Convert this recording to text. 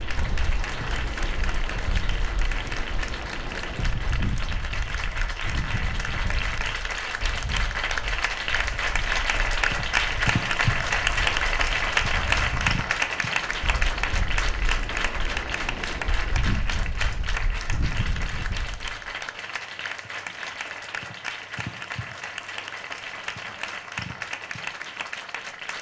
(no speech)